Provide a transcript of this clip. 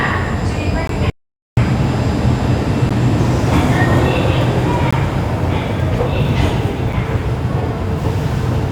(no speech)